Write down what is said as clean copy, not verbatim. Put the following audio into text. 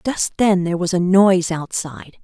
Just then there was a noise outside.